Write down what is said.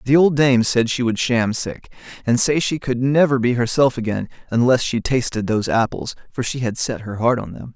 The old dame said she would sham sick, and say she could never be herself again unless she tasted those apples, for she had set her heart on them.